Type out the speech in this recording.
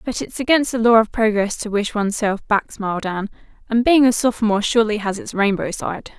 But it's against the law of progress to wish oneself back, smiled Anne, and being a sophomore surely has its rainbow side.